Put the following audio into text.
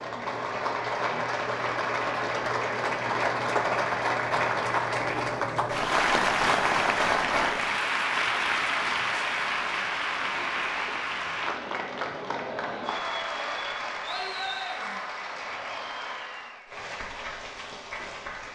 (no speech)